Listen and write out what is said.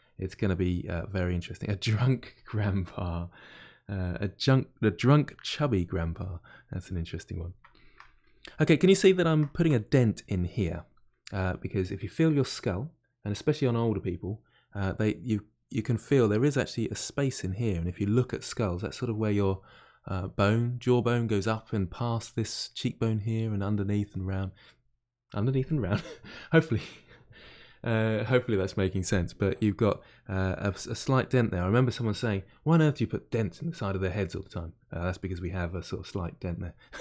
It's going to be very interesting. A drunk grandpa. The drunk chubby grandpa. That's an interesting one. Okay, can you see that I'm putting a dent in here? Because if you feel your skull, and especially on older people, you can feel there is actually a space in here. And if you look at skulls, that's sort of where your jawbone goes up and past this cheekbone here and underneath and round. Underneath and round. Hopefully that's making sense. But you've got a slight dent there. I remember someone saying, why on earth do you put dents in the side of their heads all the time? That's because we have a sort of slight dent there.